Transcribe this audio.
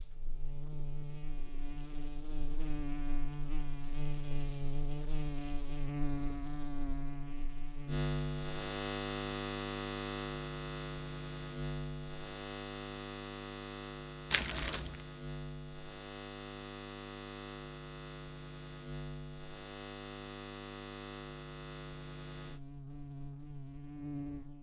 (no speech)